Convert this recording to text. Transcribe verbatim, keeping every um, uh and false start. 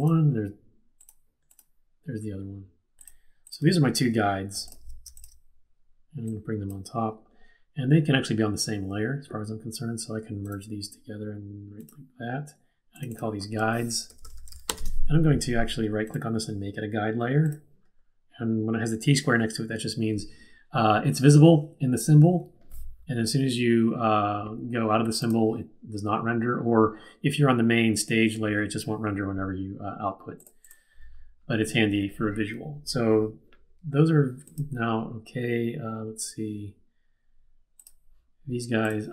one. There's, there's the other one. So these are my two guides. And I'm going to bring them on top. And they can actually be on the same layer as far as I'm concerned. So I can merge these together and right click that. I can call these guides. And I'm going to actually right click on this and make it a guide layer. And when it has the T-square next to it, that just means uh, it's visible in the symbol. And as soon as you uh, go out of the symbol, it does not render. Or if you're on the main stage layer, it just won't render whenever you uh, output. But it's handy for a visual. So those are now okay. Uh, let's see. These guys.